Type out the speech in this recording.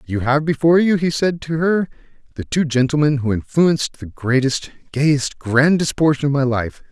"You have before you," he said to her, "the two gentlemen who influenced the greatest, gayest, grandest portion of my life.